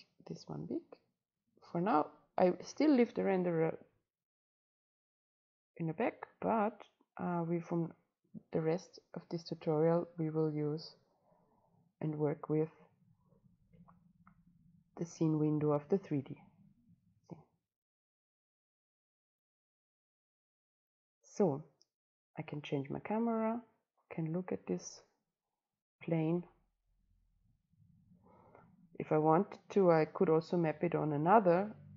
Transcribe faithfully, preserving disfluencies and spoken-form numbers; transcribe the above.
this one big. For now, I still leave the renderer in the back, but uh, we from the rest of this tutorial we will use and work with the scene window of the three D. So I can change my camera, can look at this plane. If I wanted to, I could also map it on another